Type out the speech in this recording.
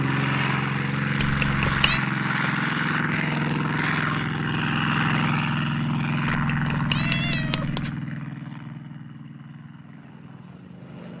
(no speech)